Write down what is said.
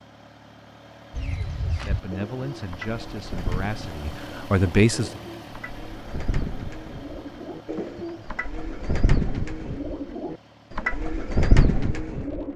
That benevolence and justice and veracity are the basis.